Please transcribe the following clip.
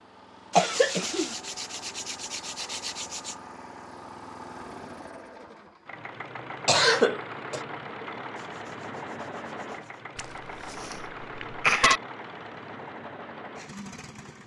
(no speech)